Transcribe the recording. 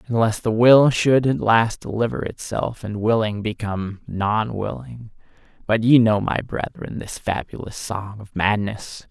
unless the will should at last deliver itself, and willing become non-willing. But ye know, my brethren, this fabulous song of madness,